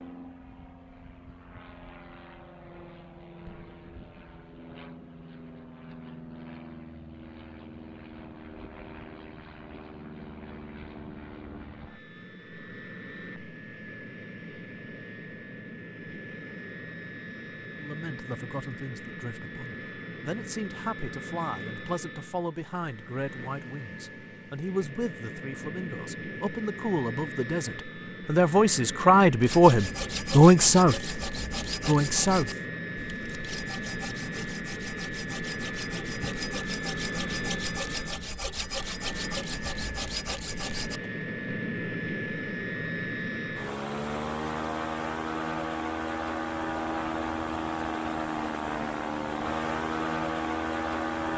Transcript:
Lament the forgotten things that drift upon it. Then it seemed happy to fly, and pleasant to follow behind great white wings. And he was with the 3 flamingos, up in the cool above the desert, and their voices cried before him, "Going south, going south."